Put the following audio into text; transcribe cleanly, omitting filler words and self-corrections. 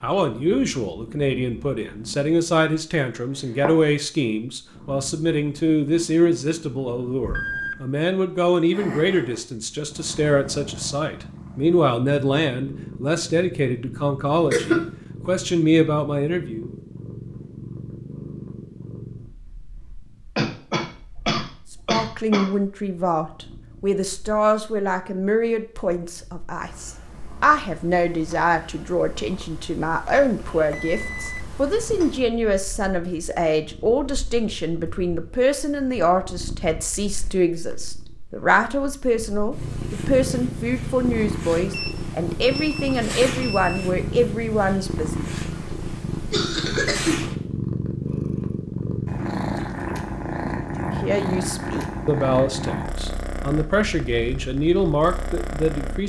How unusual, the Canadian put in, setting aside his tantrums and getaway schemes while submitting to this irresistible allure. A man would go an even greater distance just to stare at such a sight. Meanwhile, Ned Land, less dedicated to conchology, questioned me about my interview. Sparkling wintry vault, where the stars were like a myriad points of ice. I have no desire to draw attention to my own poor gifts. For this ingenuous son of his age, all distinction between the person and the artist had ceased to exist. The writer was personal, the person food for newsboys, and everything and everyone were everyone's business. To hear you speak. The ballast tanks. On the pressure gauge, a needle marked the decreasing